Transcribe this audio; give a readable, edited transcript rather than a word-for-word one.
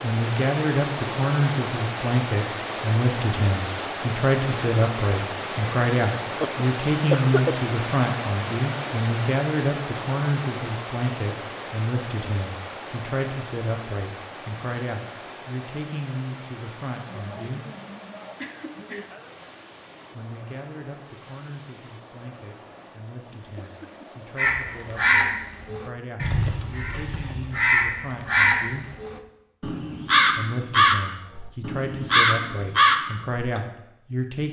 And he gathered up the corners of his blanket and lifted him. He tried to sit upright and cried out, "You're taking me to the front, aren't you?" And he gathered up the corners of his blanket and lifted him. He tried to sit upright and cried out, "You're taking me to the front, aren't you?" When we gathered up the corners of his blanket and lifted him, he tried to sit upright and cried out, "You're taking me to the front, aren't you?" And lifted him. He tried to sit upright and cried out, "You're taking